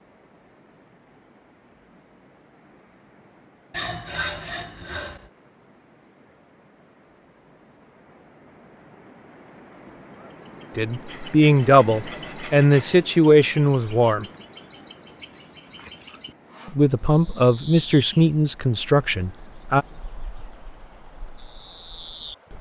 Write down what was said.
Being double, and the situation was warm. With the pump of Mr. Smeaton's construction,